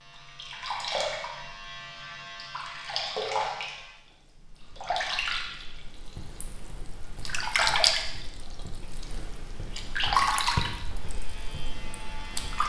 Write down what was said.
(no speech)